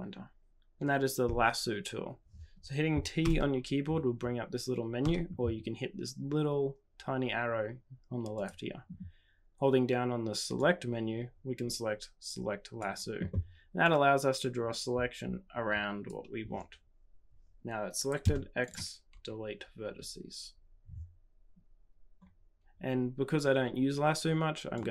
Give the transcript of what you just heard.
pointer. And that is the lasso tool. So hitting T on your keyboard will bring up this little menu, or you can hit this little tiny arrow on the left here. Holding down on the select menu, we can select lasso. And that allows us to draw a selection around what we want. Now that's selected, X, delete vertices. And because I don't use lasso much, I'm going